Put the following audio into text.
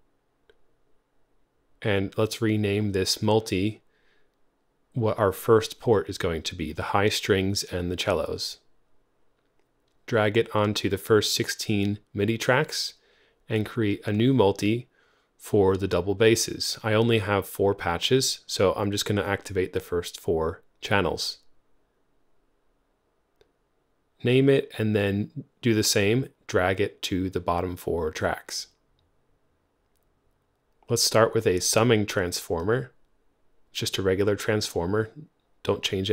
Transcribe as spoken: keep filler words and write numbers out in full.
And let's rename this multi what our first port is going to be, the high strings and the cellos. Drag it onto the first sixteen MIDI tracks and create a new multi for the double basses. I only have four patches, so I'm just going to activate the first four channels. Name it and then do the same, drag it to the bottom four tracks. Let's start with a summing transformer, just a regular transformer, don't change